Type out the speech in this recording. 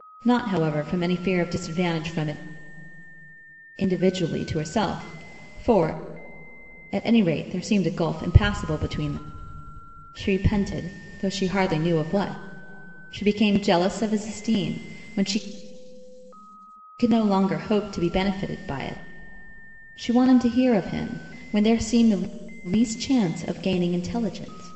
not, however, from any fear of disadvantage from it individually to herself, for, at any rate, there seemed a gulf impassable between them. She repented, though she hardly knew of what. She became jealous of his esteem when she could no longer hope to be benefited by it. She wanted to hear of him when there seemed the least chance of gaining intelligence.